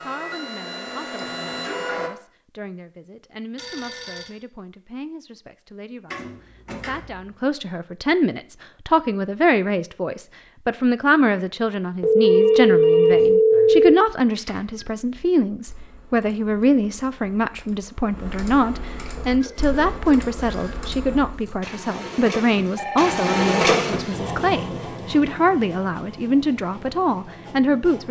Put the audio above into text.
Charles and Mary also had money, of course, during their visit, and Mr Musgrove made a point of paying his respects to Lady Russell, and sat down close to her for 10 minutes, talking with a very raised voice, but from the clamour of the children on his knees, generally in vain. She could not understand his present feelings, whether he were really suffering much from disappointment or not, and till that point were settled she could not be quite herself. But the rain was also amusing to Mrs Clay. She would hardly allow it even to drop at all, and her boots